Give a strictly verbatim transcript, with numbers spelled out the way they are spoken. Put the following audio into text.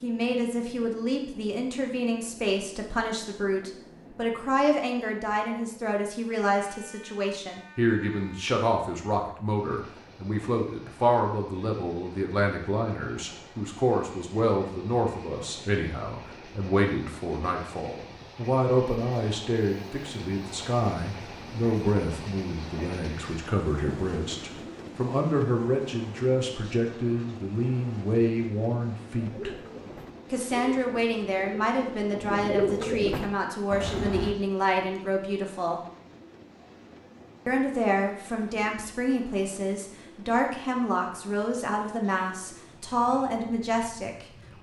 He made as if he would leap the intervening space to punish the brute, but a cry of anger died in his throat as he realized his situation. Here, Gibbons shut off his rocket motor, and we floated far above the level of the Atlantic liners, whose course was well to the north of us, anyhow, and waited for nightfall. The wide-open eyes stared fixedly at the sky. No breath moved the rags which covered her breast. From under her wretched dress projected the lean, way-worn feet. Cassandra waiting there might have been the dryad of the tree come out to worship in the evening light and grow beautiful. Here and there, from damp springy places, dark hemlocks rose out of the mass, tall and majestic,